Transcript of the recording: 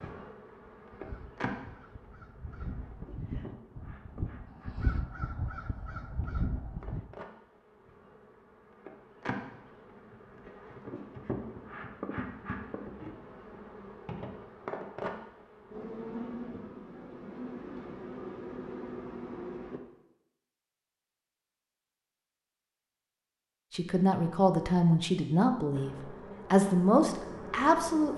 She could not recall the time when she did not believe, as the most absolute